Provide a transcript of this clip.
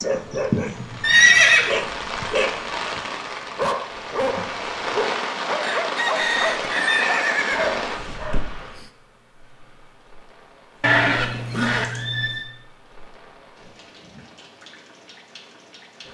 (no speech)